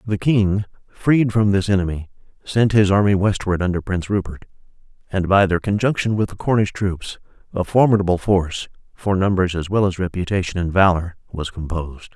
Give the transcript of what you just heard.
The king, freed from this enemy, sent his army westward under Prince Rupert, and by their conjunction with the Cornish troops, a formidable force, for numbers as well as reputation and valor, was composed.